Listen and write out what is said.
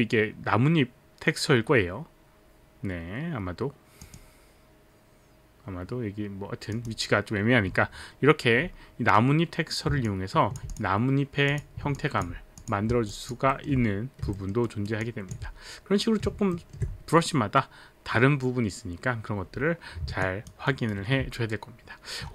이게 나뭇잎 텍스처일 거예요. 네, 아마도 여기 뭐 하여튼 위치가 좀 애매하니까 이렇게 나뭇잎 텍스처를 이용해서 나뭇잎의 형태감을 만들어줄 수가 있는 부분도 존재하게 됩니다. 그런 식으로 조금 브러쉬마다 다른 부분이 있으니까 그런 것들을 잘 확인을 해 줘야 될 겁니다.